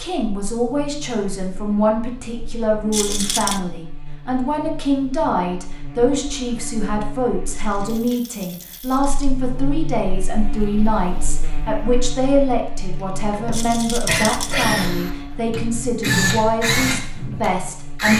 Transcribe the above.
king was always chosen from one particular ruling family, and when a king died, those chiefs who had votes held a meeting lasting for 3 days and 3 nights, at which they elected whatever member of that family they considered the wisest, best, and